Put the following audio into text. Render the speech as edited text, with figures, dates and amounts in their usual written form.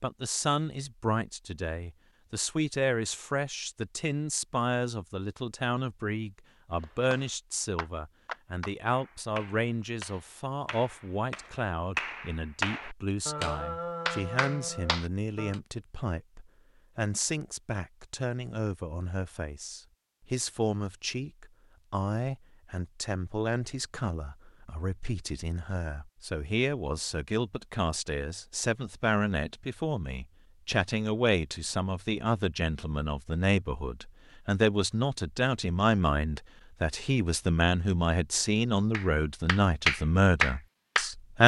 But the sun is bright today, the sweet air is fresh, the tin spires of the little town of Brieg are burnished silver, and the Alps are ranges of far-off white cloud in a deep blue sky. She hands him the nearly emptied pipe, and sinks back, turning over on her face. His form of cheek, eye, and temple, and his colour are repeated in her. So here was Sir Gilbert Carstairs, 7th Baronet, before me, chatting away to some of the other gentlemen of the neighbourhood, and there was not a doubt in my mind that he was the man whom I had seen on the road the night of the murder.